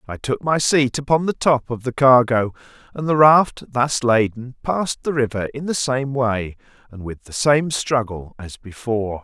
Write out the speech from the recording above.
I took my seat upon the top of the cargo, and the raft, thus laden, passed the river in the same way, and with the same struggle as before.